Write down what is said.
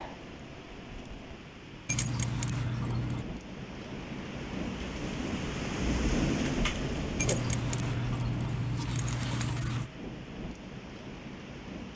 yup